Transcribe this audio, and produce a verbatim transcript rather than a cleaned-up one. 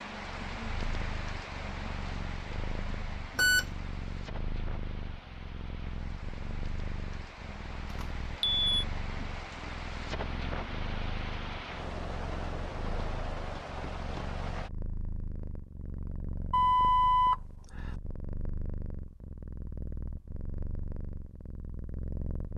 (no speech)